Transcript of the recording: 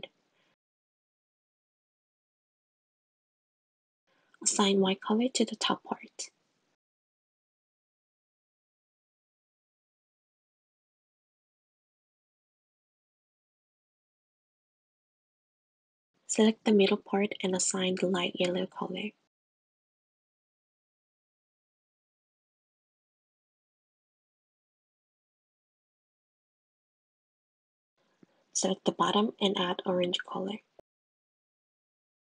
Assign white color to the top part. Select the middle part and assign the light yellow color. Select the bottom and add orange color.